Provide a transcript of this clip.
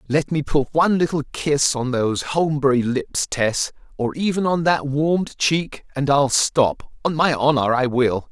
Let me put one little kiss on those Holmbury lips, Tess, or even on that warmed cheek, and I'll stop. On my honour, I will.